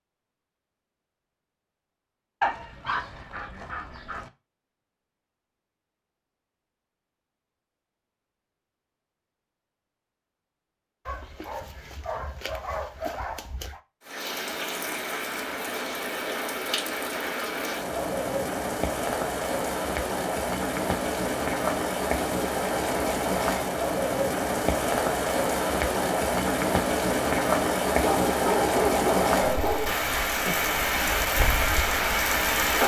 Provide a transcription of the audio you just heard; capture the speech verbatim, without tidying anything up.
(no speech)